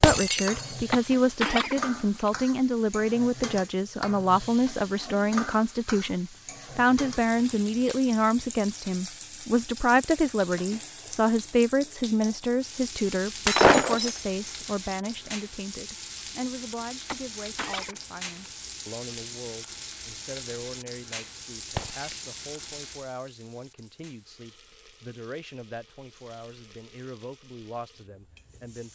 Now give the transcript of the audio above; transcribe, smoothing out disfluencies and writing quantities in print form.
but Richard, because he was detected in consulting and deliberating with the judges on the lawfulness of restoring the Constitution, found his barons immediately in arms against him, was deprived of his liberty, saw his favorites, his ministers, his tutor, butchered before his face, or banished and attainted, and was obliged to give way to all this violence. Alone in the world, instead of their ordinary night's sleep, had passed the whole 24 hours in one continued sleep. The duration of that 24 hours had been irrevocably lost to them, and been